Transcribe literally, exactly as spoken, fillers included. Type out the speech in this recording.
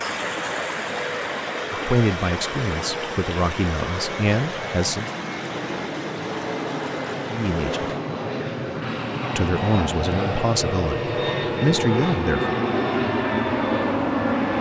acquainted by experience with the Rocky Mountains, and has since been an agent to their owners was an impossibility. Mister Young, therefore,